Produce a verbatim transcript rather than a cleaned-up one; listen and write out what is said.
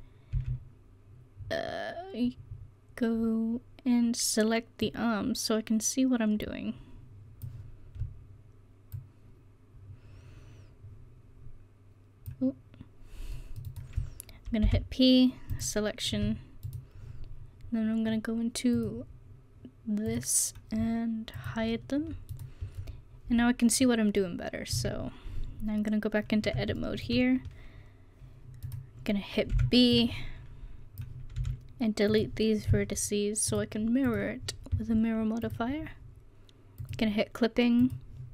uh, go and select the um so I can see what I'm doing. Oop. I'm gonna hit P, selection, then I'm gonna go into this and hide them. And now I can see what I'm doing better. So now I'm gonna go back into edit mode here. I'm gonna hit B and delete these vertices so I can mirror it with a mirror modifier. I'm gonna hit clipping,